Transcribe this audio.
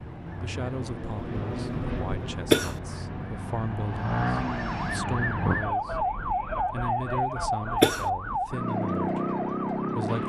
The shadows of poplars, wide chestnuts, of farm buildings, stone walls, and in midair the sound of a bell, thin and alert, was like